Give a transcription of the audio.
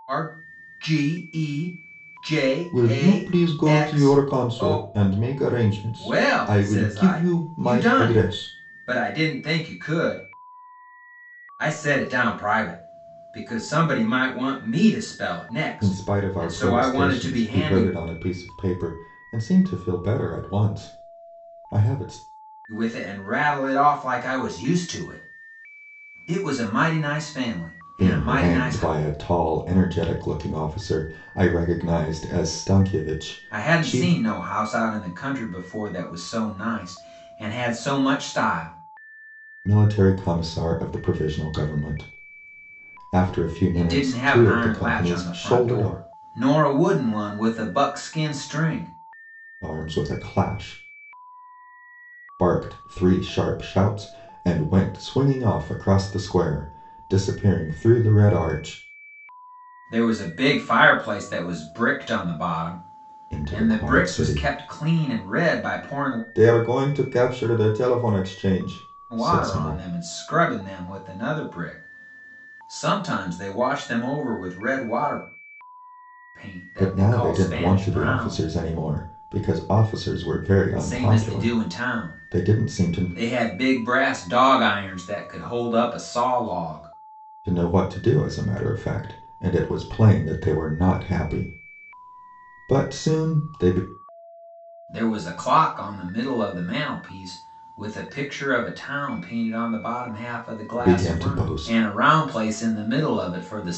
Will you please go to your console and make arrangements? Well, I will give you my address. But I didn't think you could. I set it down private because somebody might want me to spell it next. In spite of our so I wanted to be handy. He wrote it on a piece of paper and seemed to feel better at once. I have it with it and rattle it off like I was used to it. It was a mighty nice family. In my hand by a tall, energetic-looking officer I recognized as Stankiewicz. I hadn't seen no house out in the country before that was so nice and had so much style. Military commissar of the provisional government. After a few minutes, it didn't have an iron latch on the front door, nor a wooden one with a buckskin string. Arms with a clash. Barked 3 sharp shouts and went swinging off across the square, disappearing through the red arch. There was a big fireplace that was bricked on the bottom, and the bricks was kept clean and red by pouring. They are going to capture the telephone exchange. Water on them and scrubbing them with another brick. Sometimes they washed them over with red water paint. But now they didn't want to be officers anymore because officers were very unpopular. Same as they do in town. They didn't seem to. They had big brass dog irons that could hold up a saw log. To know what to do, as a matter of fact, and it was plain that they were not happy. But soon There was a clock on the middle of the mantelpiece with a picture of a town painted on the bottom half of the glass front, and a round place in the middle of it for the